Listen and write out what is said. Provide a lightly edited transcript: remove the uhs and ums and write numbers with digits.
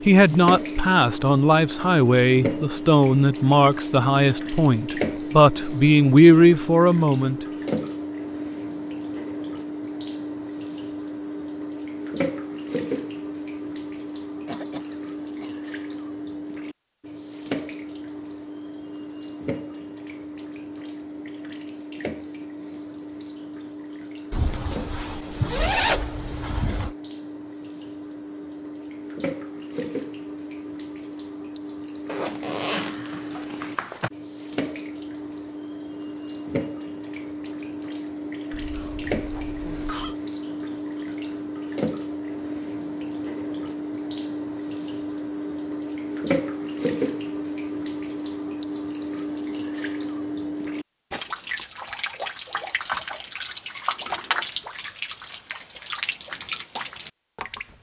He had not passed on life's highway the stone that marks the highest point, but being weary for a moment,